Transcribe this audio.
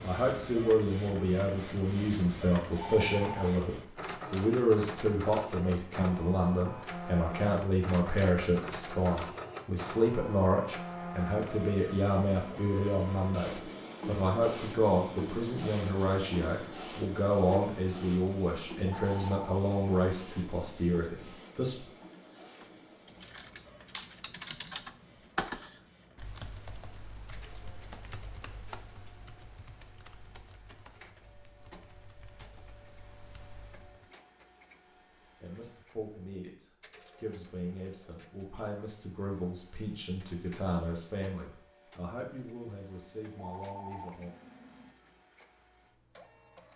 I hope SeaWorld will be able to amuse himself with fishing a little. The weather is too hot for me to come to London, and I can't leave my parish at this time. We sleep at Norwich and hope to be at Yarmouth early on Monday. But I hope to God the present young Horatio will go on as we all wish and transmit a long race to posterity. And Mr. Falconet Gibbs being absent, will pay Mr. Greville's pension to Gaetano's family. I hope you will have received my long letter of